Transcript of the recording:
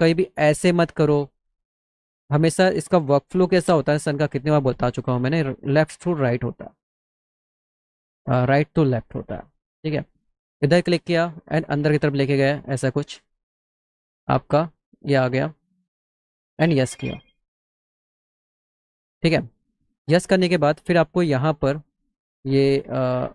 कहीं भी ऐसे मत करो। हमेशा इसका वर्क फ्लो कैसा होता है सन का, कितनी बार बता चुका हूँ मैंने, लेफ्ट टू राइट होता है, राइट टू लेफ्ट होता है। ठीक है, इधर क्लिक किया एंड अंदर की तरफ लेके गया, ऐसा कुछ आपका ये आ गया एंड यस किया। ठीक है, यस करने के बाद फिर आपको यहाँ पर ये